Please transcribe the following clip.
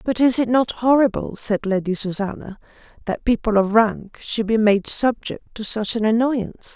"But is it not horrible," said Lady Susanna, "that people of rank should be made subject to such an annoyance?"